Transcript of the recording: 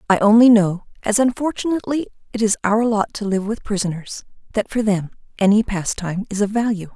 I only know, as unfortunately it is our lot to live with prisoners, that for them any pastime is of value.